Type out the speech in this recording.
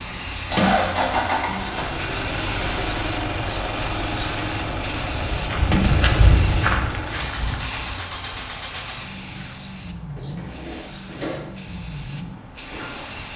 (no speech)